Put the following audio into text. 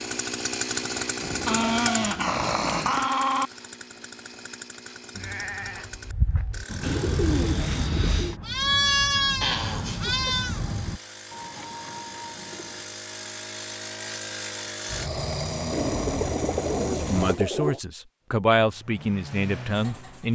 From other sources, Kabyle speaking his native tongue, and